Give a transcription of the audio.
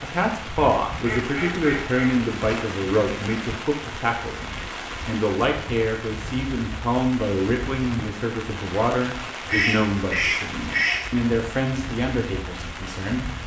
A cat's paw was a particular turn in the bight of a rope made to hook a tackle, and the light air perceived and calmed by the rippling on the surface of the water was known by the fishermen. In their friends the undertakers are concerned,